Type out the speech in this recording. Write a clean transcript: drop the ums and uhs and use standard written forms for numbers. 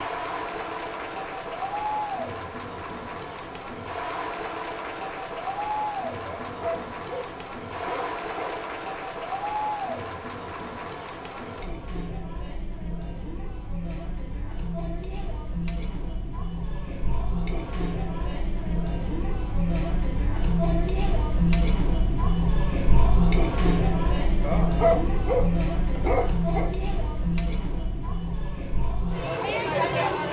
(no speech)